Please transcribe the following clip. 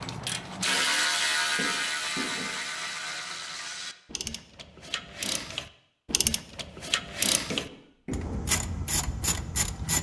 (no speech)